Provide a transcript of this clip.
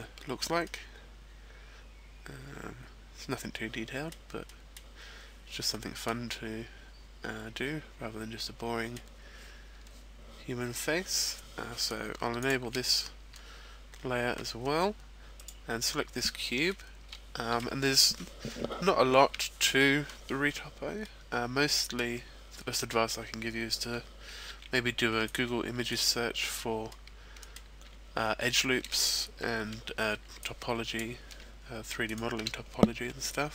looks like. It's nothing too detailed, but it's just something fun to do rather than just a boring human face. So I'll enable this layer as well and select this cube. And there's not a lot to the retopo. Mostly the best advice I can give you is to maybe do a Google Images search for edge loops and topology, 3D modeling topology and stuff.